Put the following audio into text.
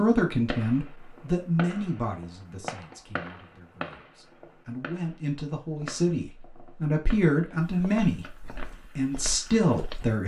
further contend that many bodies of the saints came out of their graves and went into the holy city and appeared unto many, and still there